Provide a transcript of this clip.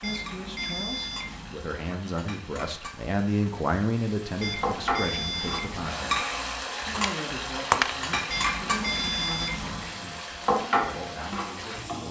Yes, Charles? With her hands on his breast and the inquiring and attentive expression fixed upon him. I read his letter, Lieutenant. Would you like me to run over and see? Joel acted as if he